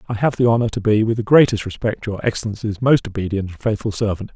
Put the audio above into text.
I have the honour to be, with the greatest respect, your Excellency's most obedient and faithful servant,